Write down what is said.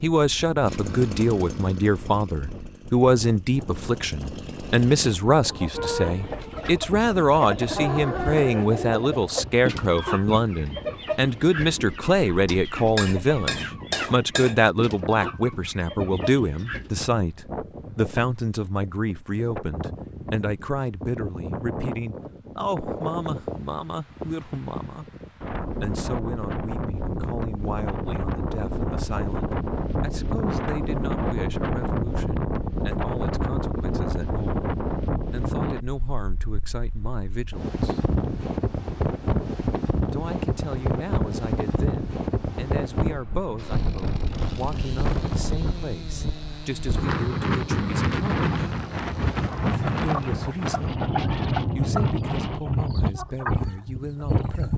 He was shut up a good deal with my dear father, who was in deep affliction; and Mrs. Rusk used to say, 'It's rather odd to see him praying with that little scarecrow from London, and good Mr. Clay ready at call in the village. Much good that little black whipper snapper will do him.' The sight, the fountains of my grief reopened, and I cried bitterly, repeating, 'Oh, mamma, mamma, little mamma!' and so went on weeping, and calling wildly on the deaf and the silent. I suppose they did not wish a revolution and all its consequences at home, and thought it no harm to excite my vigilance. So I can tell you now as I did then, and as we are both, I hope, walking on to the same place, just as we did to the trees at home. If you go with reason, you say because poor mamma is buried there you will not pray.